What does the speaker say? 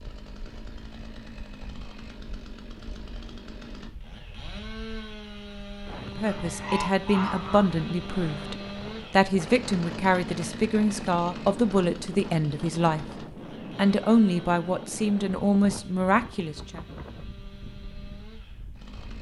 Purpose it had been abundantly proved that his victim would carry the disfiguring scar of the bullet to the end of his life, and only by what seemed an almost miraculous chance.